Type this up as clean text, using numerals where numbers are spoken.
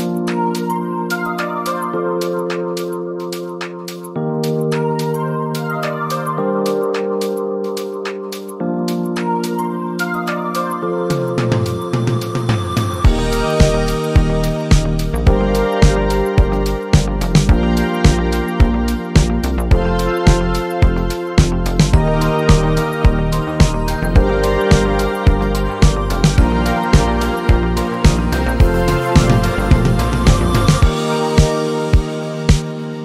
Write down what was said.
(no speech)